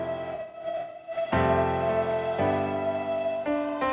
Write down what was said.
(no speech)